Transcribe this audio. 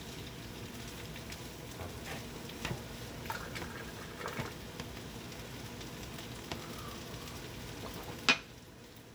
(no speech)